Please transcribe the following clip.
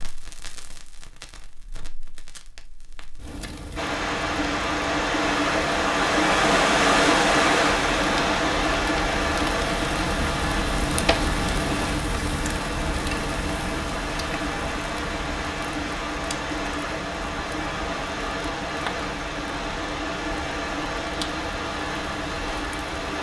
(no speech)